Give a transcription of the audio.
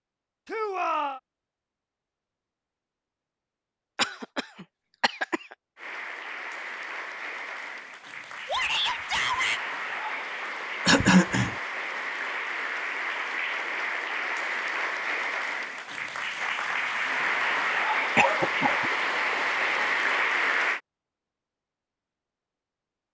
Tua!